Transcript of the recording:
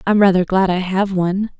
I'm rather glad I have one.